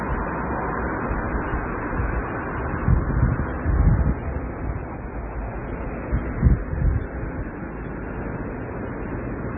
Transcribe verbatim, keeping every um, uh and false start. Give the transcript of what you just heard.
(no speech)